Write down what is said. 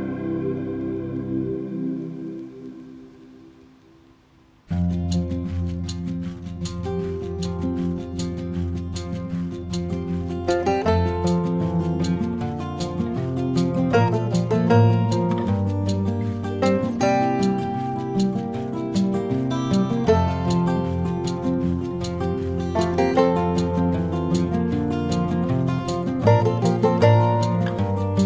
(no speech)